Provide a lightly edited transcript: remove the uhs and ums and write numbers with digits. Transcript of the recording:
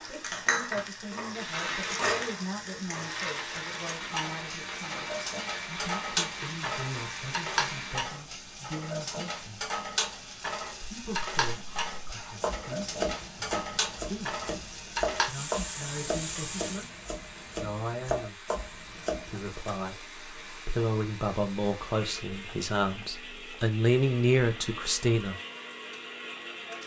It says the statement of the heart, but the story is not written on the face as it was on that of his tongue. You can't take any joy that other certain persons do in our fortune. People could, perhaps please you with something material, but are you married to him, Professor? So I am, he replied, pillowing Baba more closely in his arms, and leaning nearer to Christina.